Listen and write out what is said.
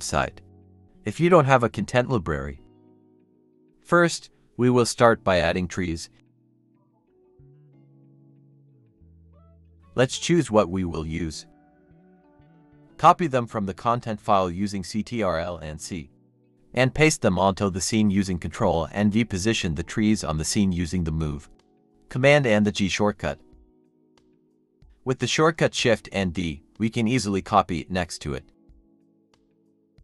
website if you don't have a content library. First, we will start by adding trees. Let's choose what we will use. Copy them from the content file using Ctrl and C, and paste them onto the scene using Ctrl and V. Position the trees on the scene using the Move command and the G shortcut. With the shortcut Shift and D, we can easily copy it next to it.